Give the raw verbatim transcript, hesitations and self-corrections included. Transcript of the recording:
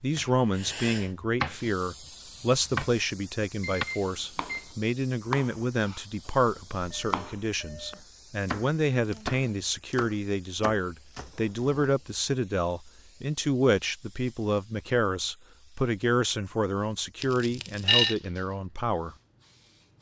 These Romans, being in great fear, lest the place should be taken by force, made an agreement with them to depart upon certain conditions. And when they had obtained the security they desired, they delivered up the citadel, into which the people of Machaerus put a garrison for their own security, and held it in their own power.